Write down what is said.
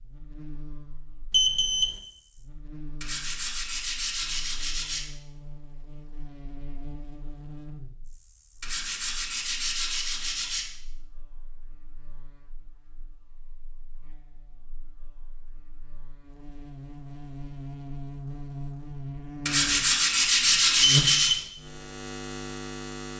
(no speech)